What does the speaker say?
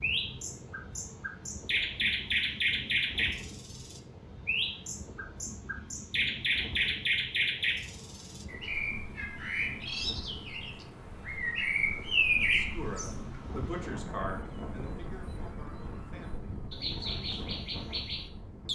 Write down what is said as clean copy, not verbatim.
The butcher's cart, and the figure